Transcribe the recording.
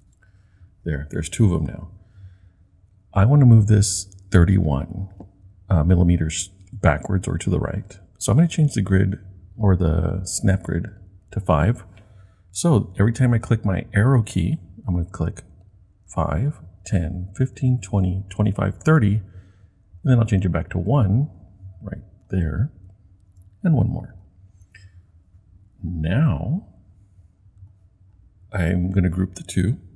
There's 2 of them now. I want to move this 31 millimeters backwards or to the right. So I'm going to change the grid or the snap grid to 5. So every time I click my arrow key, I'm going to click 5, 10, 15, 20, 25, 30, and then I'll change it back to 1 right there, and 1 more. Now I'm going to group the 2.